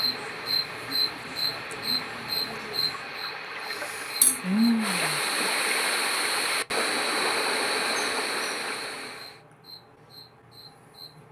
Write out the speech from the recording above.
(no speech)